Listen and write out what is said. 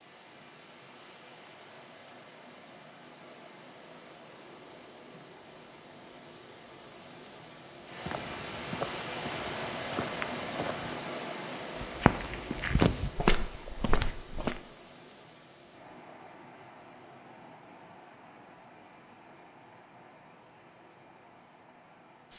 (no speech)